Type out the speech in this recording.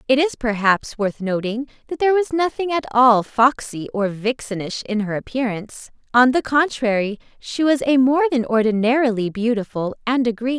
It is perhaps worth noting that there was nothing at all foxy or vixenish in her appearance. On the contrary, she was a more than ordinarily beautiful and agreeable